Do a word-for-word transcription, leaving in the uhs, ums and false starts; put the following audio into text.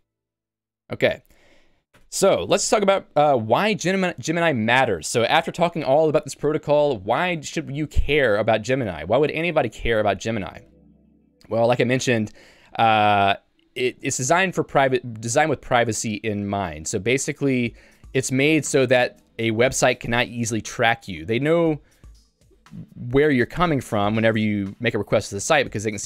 Okay. So let's talk about uh, why Gemini, Gemini matters. So after talking all about this protocol, why should you care about Gemini? Why would anybody care about Gemini? Well, like I mentioned, uh, it, it's designed for private, designed with privacy in mind. So basically, it's made so that a website cannot easily track you. They know where you're coming from whenever you make a request to the site because they can